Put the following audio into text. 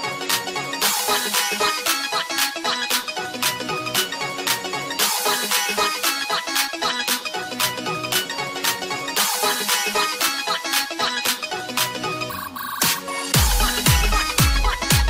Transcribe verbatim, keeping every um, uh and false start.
(no speech)